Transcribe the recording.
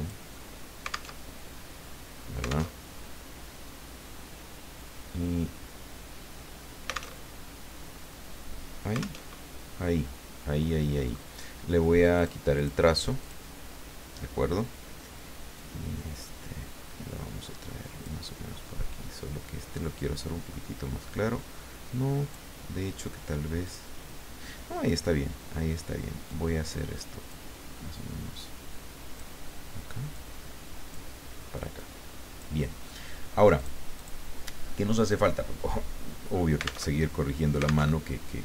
¿verdad? Y ahí. Le voy a quitar el trazo, ¿de acuerdo? Y lo vamos a traer más o menos por aquí, solo que lo quiero hacer un poquitito más claro. No, de hecho que tal vez... No, ahí está bien, voy a hacer esto más o menos acá, para acá. Bien, ahora, ¿qué nos hace falta? Obvio que seguir corrigiendo la mano que